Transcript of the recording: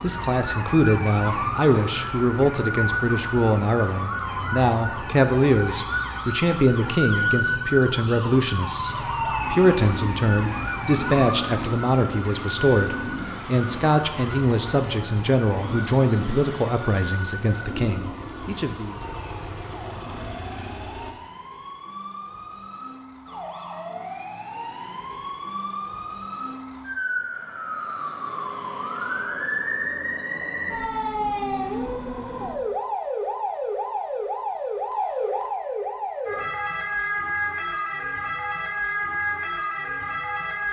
This class included now Irish, who revolted against British rule in Ireland, now Cavaliers, who championed the king against the Puritan revolutionists. Puritans, in turn, dispatched after the monarchy was restored, and Scotch and English subjects in general who joined in political uprisings against the king. Each of these